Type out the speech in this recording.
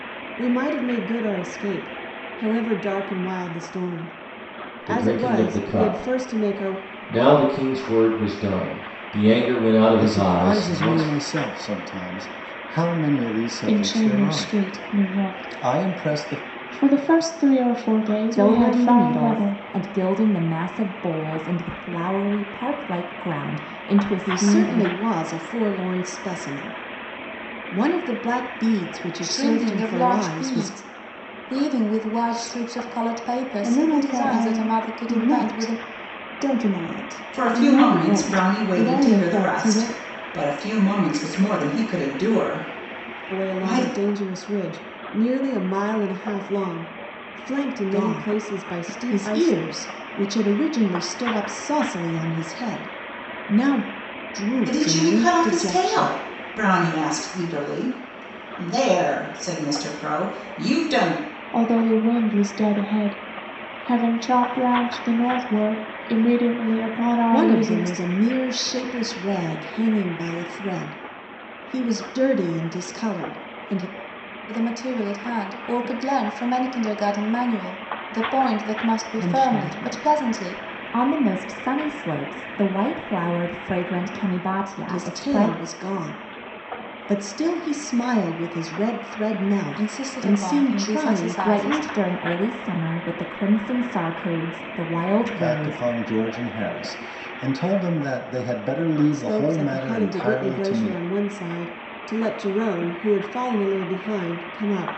We might have made good our escape, however dark and wild the storm. As it was, we had first to make our... Now the king's word was done. The anger went out of his eyes. It surprises me myself sometimes how many of these subjects there are. In Chamber Street, New York. I impressed the... For the first 3 or 4 days, we had found needles and gilding the massive bowls into the flowery, park-like ground into a... He certainly was a forlorn specimen. One of the black beads which had served him for eyes was... weaving with wide strips of colored paper, simple designs that a mother could invent with a... Don't deny it. For a few moments, Brownie waited to hear the rest. But a few moments was more than he could endure. Away along a dangerous ridge, nearly 1.5 miles long, flanked in many places by steep his ears, which had originally stood up saucily on his head, now drooped. Didn't you cut off his tail? Brownie asked eagerly. There, said Mr. Crow, you've done... Although the wind was dead ahead, having chopped round to the northward, immediately upon our One of them was a mere shapeless rag hanging by a thread. He was dirty and discolored, and with the material at hand, or could learn from any kindergarten manual the point that must be firmly but pleasantly. On the most sunny slopes, the white-flowered, fragrant Chamaebatia. His tail was gone. But still he smiled with his red thread mouth and seemed trying brightened during early summer with the crimson sarcodes, the wild rose. Upon George and Harris, and told them that they had better leave the whole matter entirely to me. On one side, to let Jerome, who had fallen a little behind, come up.